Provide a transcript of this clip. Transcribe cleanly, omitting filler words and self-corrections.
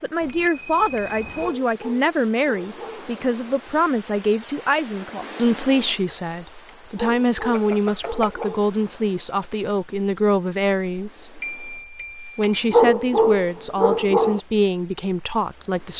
But my dear father, I told you I can never marry because of the promise I gave to Eisenkopf. Golden Fleece, she said. The time has come when you must pluck the golden fleece off the oak in the grove of Ares. When she said these words, all Jason's being became taut like the